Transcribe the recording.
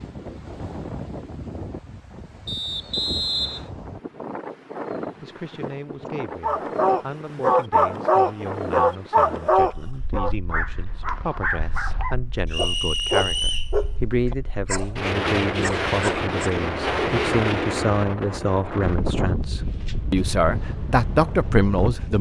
His Christian name was Gabriel, and on working days was a young man of silent judgment, easy motions, proper dress, and general good character. He breathed heavily when the baby was caught up in the waves, which seemed to sigh with soft remonstrance. You, sir, that Dr. Primrose, the